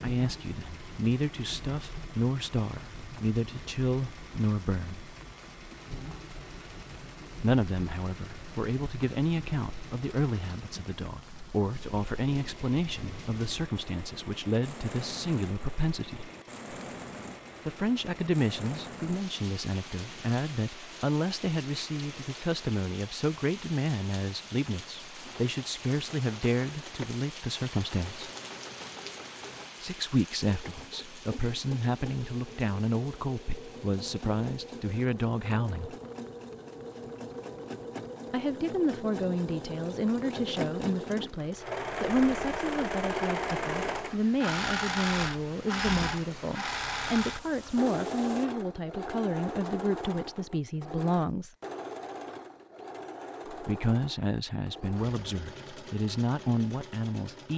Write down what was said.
I ask you neither to stuff nor starve, neither to chill nor burn." None of them, however, were able to give any account of the early habits of the dog, or to offer any explanation of the circumstances which led to this singular propensity. The French academicians who mention this anecdote add that unless they had received the testimony of so great a man as Leibnitz, they should scarcely have dared to relate the circumstance. 6 weeks afterwards, a person happening to look down an old coal pit was surprised to hear a dog howling. I have given the foregoing details in order to show, in the first place, that when the sexes of butterflies differ, the male, as a general rule, is the more beautiful, and departs more from the usual type of colouring of the group to which the species belongs. Because, as has been well observed, it is not on what animals eat